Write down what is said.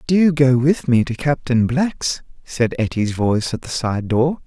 "Do go with me to Captain Black's," said Etty's voice at the side door.